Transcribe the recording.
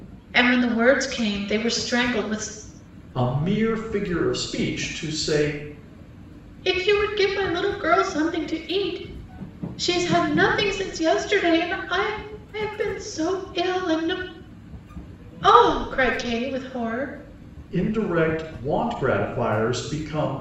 And when the words came, they were strangled with a mere figure of speech to say, "If you would give my little girl something to eat. She has had nothing since yesterday, and I have been so ill and..." "Oh!" cried Katie with horror. Indirect want gratifiers become